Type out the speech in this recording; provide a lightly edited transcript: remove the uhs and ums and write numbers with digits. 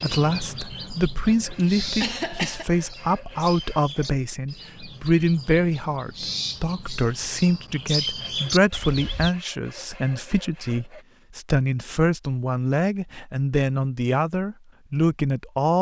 At last, the prince lifted his face up out of the basin, breathing very hard. Doctor seemed to get dreadfully anxious and fidgety, standing first on one leg and then on the other, looking at all